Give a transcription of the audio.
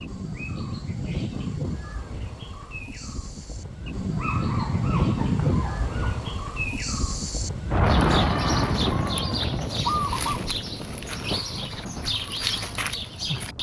(no speech)